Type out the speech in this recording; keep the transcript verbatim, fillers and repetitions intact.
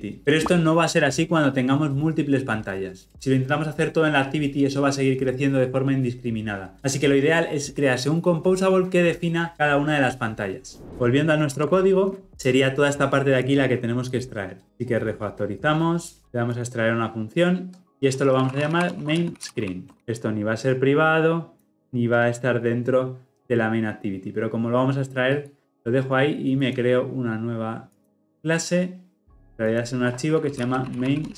Pero esto no va a ser así cuando tengamos múltiples pantallas. Si lo intentamos hacer todo en la Activity, eso va a seguir creciendo de forma indiscriminada. Así que lo ideal es crearse un composable que defina cada una de las pantallas. Volviendo a nuestro código, sería toda esta parte de aquí la que tenemos que extraer. Así que refactorizamos, le vamos a extraer una función y esto lo vamos a llamar main screen. Esto ni va a ser privado, ni va a estar dentro de la main activity. Pero como lo vamos a extraer, lo dejo ahí y me creo una nueva clase. En realidad es un archivo que se llama main